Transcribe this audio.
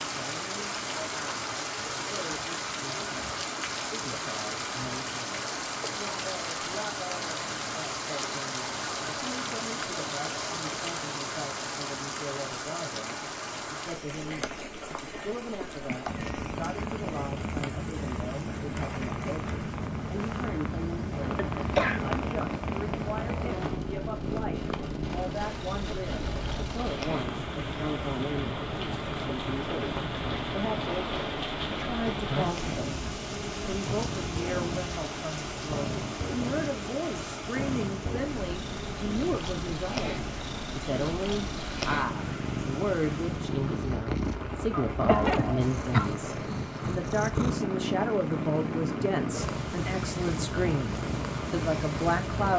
Signified many things. And the darkness and the shadow of the bulb was dense, an excellent screen. It was like a black cloud